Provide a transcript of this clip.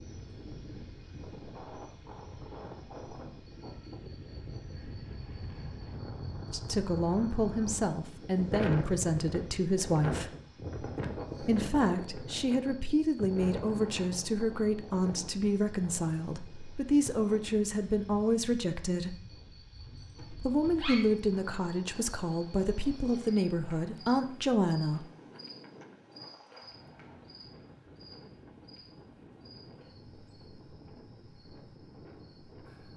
Took a long pull himself and then presented it to his wife. In fact, she had repeatedly made overtures to her great-aunt to be reconciled, but these overtures had been always rejected. The woman who lived in the cottage was called by the people of the neighborhood Aunt Joanna.